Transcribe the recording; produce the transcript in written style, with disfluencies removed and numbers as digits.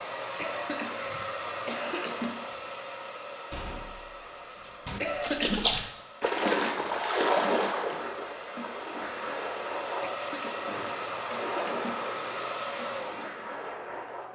(no speech)